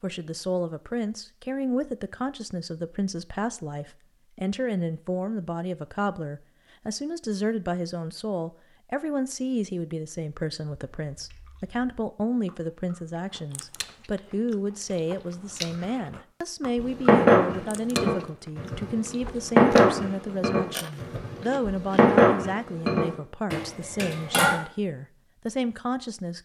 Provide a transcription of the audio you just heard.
For should the soul of a prince, carrying with it the consciousness of the prince's past life, enter and inform the body of a cobbler, as soon as deserted by his own soul, everyone sees he would be the same person with the prince, accountable only for the prince's actions. But who would say it was the same man? Thus may we be able, without any difficulty, to conceive the same person at the resurrection, though in a body not exactly in make or parts the same which happened here. The same consciousness